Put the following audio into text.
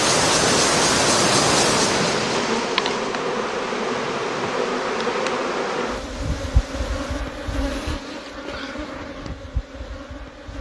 (no speech)